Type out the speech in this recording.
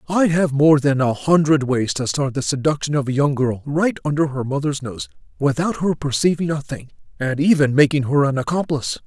I have more than 100 ways to start the seduction of a young girl right under her mother's nose, without her perceiving a thing, and even making her an accomplice.